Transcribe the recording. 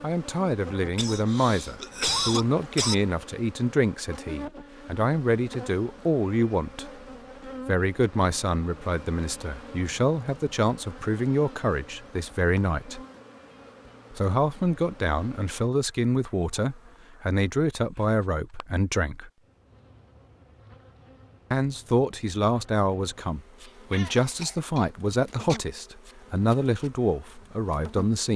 "I am tired of living with a miser who will not give me enough to eat and drink," said he, "and I am ready to do all you want." "Very good, my son," replied the minister. "You shall have the chance of proving your courage this very night." So Halfman got down and filled the skin with water, and they drew it up by a rope and drank. Hans thought his last hour was come, when just as the fight was at the hottest, another little dwarf arrived on the scene.